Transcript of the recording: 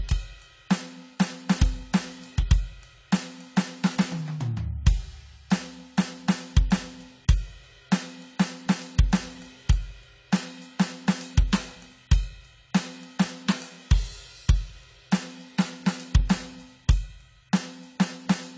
(no speech)